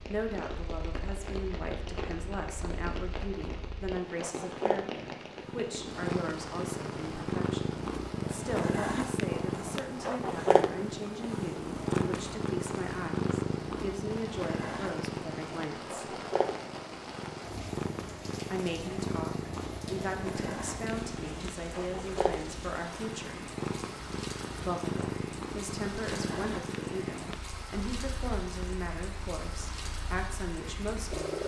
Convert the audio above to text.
No doubt the love of husband and wife depends less on outward beauty than on graces of character, which are yours also in perfection. Still, let me say that the certainty of having your unchanging beauty on which to feast my eyes gives me the joy that grows with every glance. I made him talk, and got him to expound to me his ideas and plans for our future. His temper is wonderfully even, and he performs as a matter of course acts on which most men